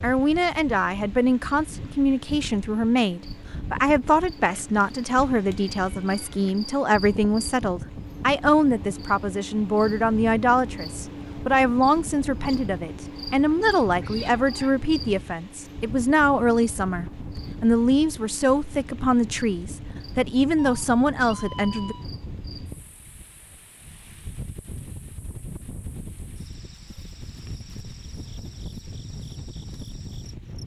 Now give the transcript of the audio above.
Erwina and I had been in constant communication through her maid, but I had thought it best not to tell her the details of my scheme till everything was settled. I own that this proposition bordered on the idolatrous, but I have long since repented of it, and am little likely ever to repeat the offense. It was now early summer, and the leaves were so thick upon the trees that even though someone else had entered the